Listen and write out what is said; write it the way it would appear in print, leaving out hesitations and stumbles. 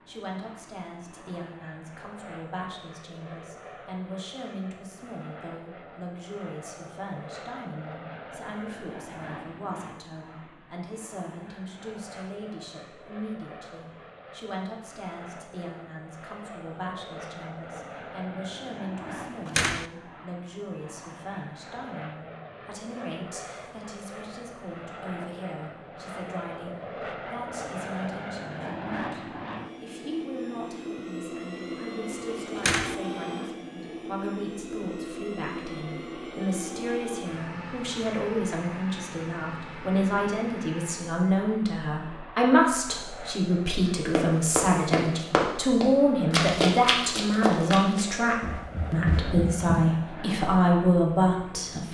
She went upstairs to the young man's comfortable bachelor's chambers and was shown into a small, though luxuriously furnished dining room. Sir Andrew Ffoulkes, however, was at home, and his servant introduced her ladyship immediately. She went upstairs to the young man's comfortable bachelor's chambers and was shown into a small, though luxuriously furnished dining room. At any rate, that is what it is called over here, she said dryly. That is your intention, is it not? If you will not help me, Miss Andrew, I will still strive to save my husband. Marguerite's thoughts flew back to him, the mysterious hero whom she had always unconsciously loved, when his identity was still unknown to her. I must, she repeated with almost savage energy, to warn him that that man is on his track. Matt, with a sigh, if I were but